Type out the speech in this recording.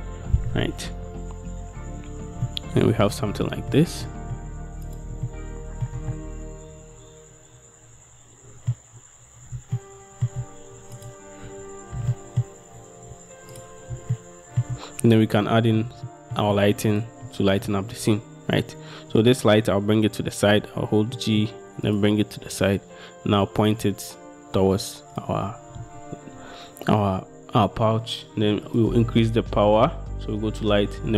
right? And we have something like this. And then we can add in our lighting to lighten up the scene, right? So this light, I'll bring it to the side. I'll hold G and then bring it to the side. Now point it towards our pouch. And then we will increase the power. So we go to light and then